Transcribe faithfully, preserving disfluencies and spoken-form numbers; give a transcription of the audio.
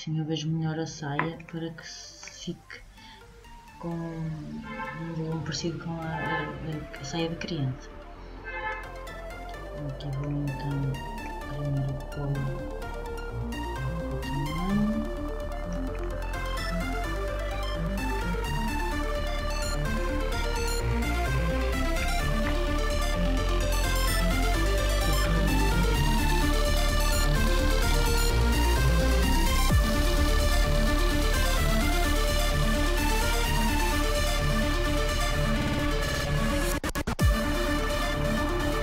Assim eu vejo melhor a saia para que fique com um volume parecido com a, a, a saia de criança. Aqui vou então primeiro pôr o tamanho.